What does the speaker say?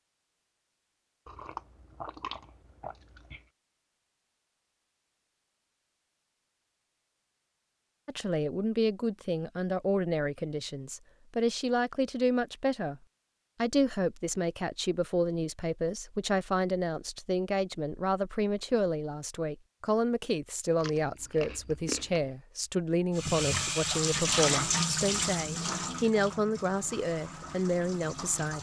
Naturally, it wouldn't be a good thing under ordinary conditions, but is she likely to do much better? I do hope this may catch you before the newspapers, which I find announced the engagement rather prematurely last week. Colin McKeith, still on the outskirts with his chair, stood leaning upon it, watching the performance. Spent day. He knelt on the grassy earth, and Mary knelt beside